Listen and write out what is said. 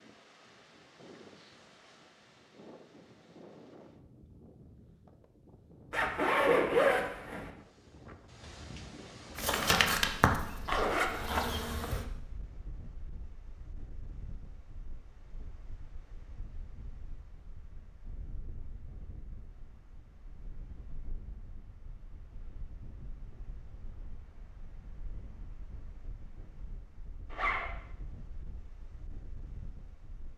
(no speech)